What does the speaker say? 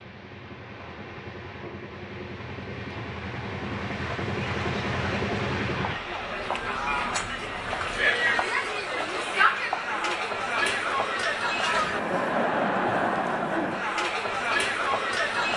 (no speech)